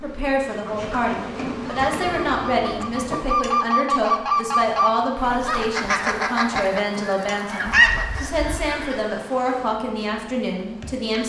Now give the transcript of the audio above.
prepared for the whole party. But as they were not ready, Mr. Pickwick undertook, despite all the protestations to the contrary of Angelo Bantam, to send Sam for them at 4 o'clock in the afternoon to the